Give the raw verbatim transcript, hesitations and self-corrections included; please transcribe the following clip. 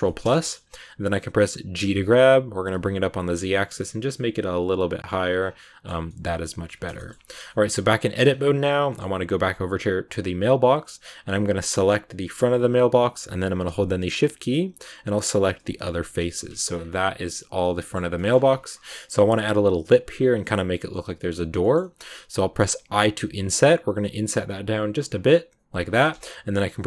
Control plus, and then I can press G to grab. We're going to bring it up on the Z-axis and just make it a little bit higher. Um, that is much better. All right, so back in edit mode now, I want to go back over to, to the mailbox, and I'm going to select the front of the mailbox, and then I'm going to hold down the shift key, and I'll select the other faces. So that is all the front of the mailbox. So I want to add a little lip here and kind of make it look like there's a door. So I'll press I to inset. We're going to inset that down just a bit, like that, and then I can